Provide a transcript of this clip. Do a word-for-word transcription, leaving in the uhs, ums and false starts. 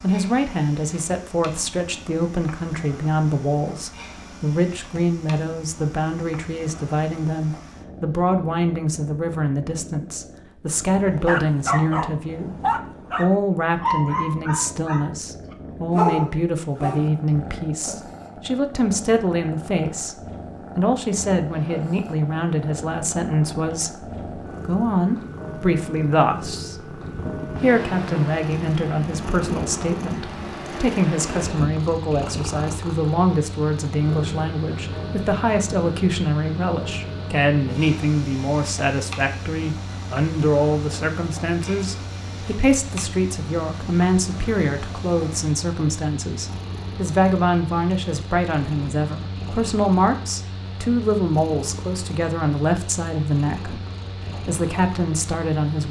On his right hand, as he set forth, stretched the open country beyond the walls, the rich green meadows, the boundary trees dividing them, the broad windings of the river in the distance, the scattered buildings near to view, all wrapped in the evening stillness, all made beautiful by the evening peace. She looked him steadily in the face, and all she said when he had neatly rounded his last sentence was, "Go on," briefly thus. Here Captain Wragge entered on his personal statement, taking his customary vocal exercise through the longest words of the English language with the highest elocutionary relish. "Can anything be more satisfactory under all the circumstances?" He paced the streets of York, a man superior to clothes and circumstances, his vagabond varnish as bright on him as ever. Personal marks? Two little moles close together on the left side of the neck. As the captain started on his